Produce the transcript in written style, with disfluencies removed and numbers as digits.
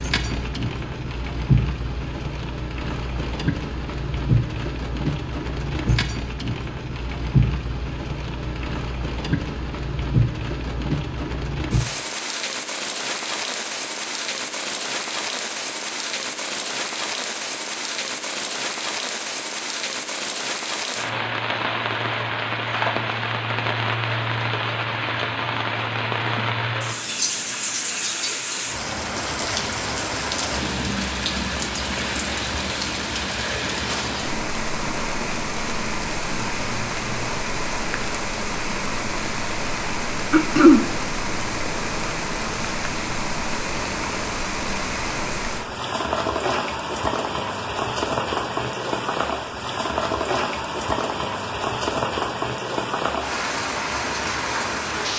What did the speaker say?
(no speech)